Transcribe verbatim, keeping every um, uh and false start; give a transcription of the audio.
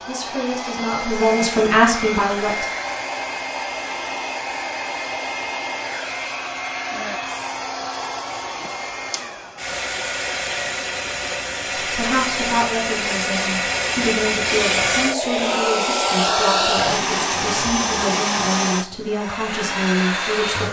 This phrase does not prevent us from asking by what. Perhaps without recognizing him, he began to feel that some sort of a resistance blocked our efforts to proceed from the dream element to the unconscious element for which the